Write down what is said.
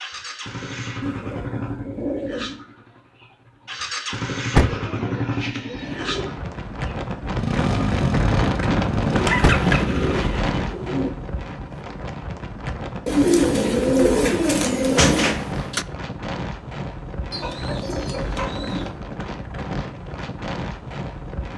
(no speech)